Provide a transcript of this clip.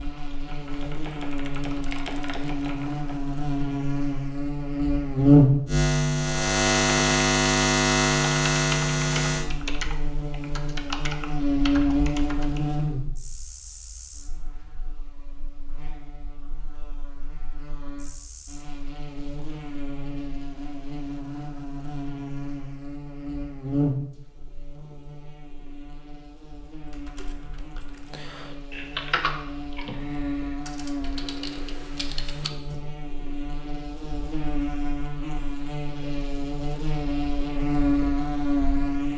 (no speech)